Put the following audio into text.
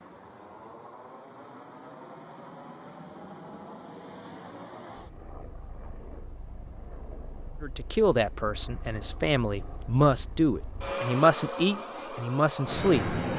To kill that person, and his family must do it. And he mustn't eat, and he mustn't sleep.